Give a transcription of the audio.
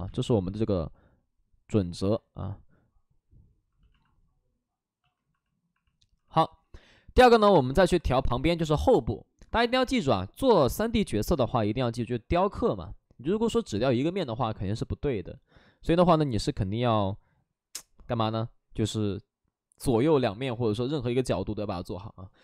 这是我们的这个准则啊。好，第二个呢，我们再去调旁边就是后部，大家一定要记住啊，做3D 角色的话，一定要记住就是雕刻嘛。你如果说只雕一个面的话，肯定是不对的。所以的话呢，你是肯定要干嘛呢？就是左右两面或者说任何一个角度都要把它做好啊。